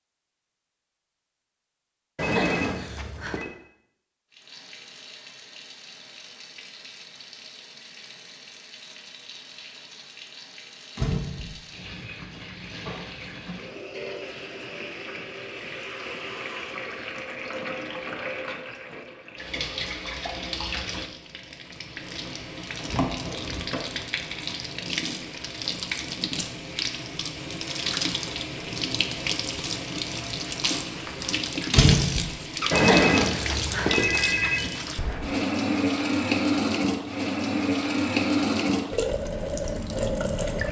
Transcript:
(no speech)